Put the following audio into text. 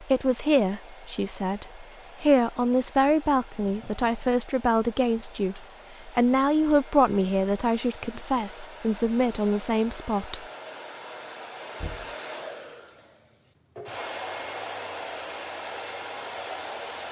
"It was here," she said, "here on this very balcony that I first rebelled against you, and now you have brought me here that I should confess and submit on the same spot."